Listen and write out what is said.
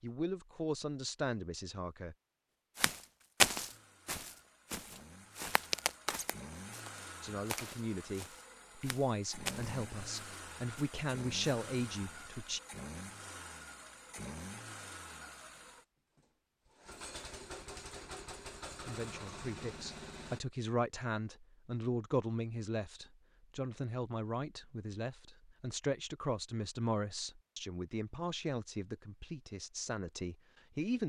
You will of course understand, Mrs. Harker. In our little community. Be wise and help us, and if we can, we shall aid you to achieve. Conventional prefix. I took his right hand, and Lord Godalming his left. Jonathan held my right with his left, and stretched across to Mr. Morris, with the impartiality of the completest sanity. He even